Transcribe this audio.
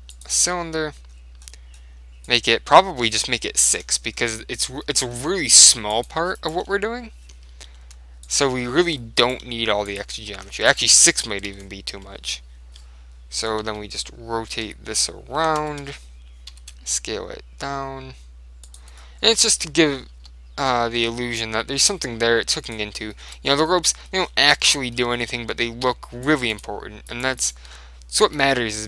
cylinder. Probably just make it 6, because it's a really small part of what we're doing. So we really don't need all the extra geometry. Actually, 6 might even be too much. So then we just rotate this around, scale it down. And it's just to give the illusion that there's something there it's hooking into. The ropes, they don't actually do anything, but they look really important. And that's what matters, is